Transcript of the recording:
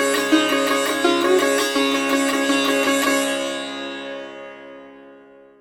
(no speech)